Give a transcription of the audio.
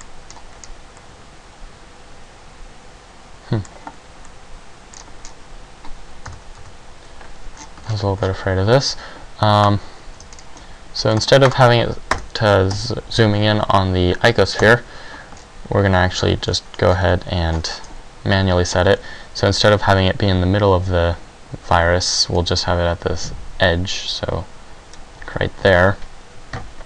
I was a little bit afraid of this. So instead of having it zooming in on the icosphere, we're going to actually just go ahead and manually set it. So instead of having it be in the middle of the virus, we'll just have it at this edge, so right there.